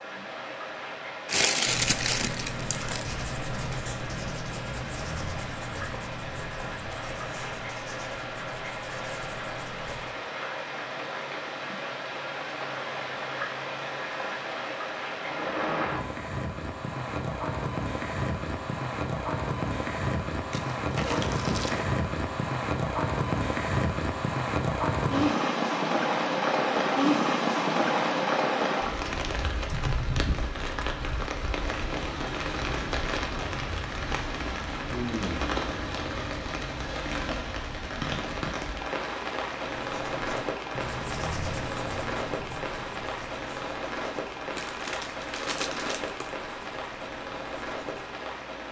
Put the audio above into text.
(no speech)